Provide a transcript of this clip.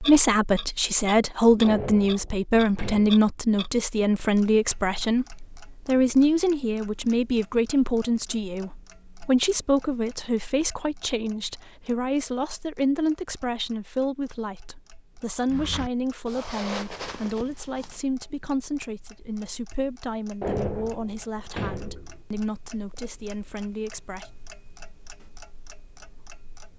"Miss Abbott," she said, holding out the newspaper and pretending not to notice the unfriendly expression, "there is news in here which may be of great importance to you." When she spoke of it her face quite changed, her eyes lost their indolent expression and filled with light. The sun was shining full upon them, and all its light seemed to be concentrated in the superb diamond that he wore on his left hand, not to notice the unfriendly expression.